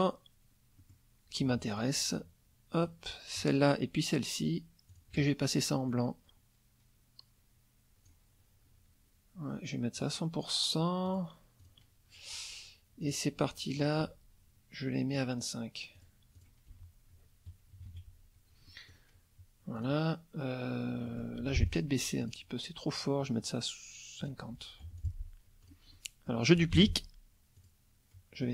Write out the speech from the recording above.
qui m'intéresse. Hop, celle-là et puis celle-ci, que je vais passer ça en blanc. Ouais, je vais mettre ça à 100%. Et ces parties-là, je les mets à 25. Voilà. Là, je vais peut-être baisser un petit peu, c'est trop fort, je vais mettre ça à 50. Alors, je duplique.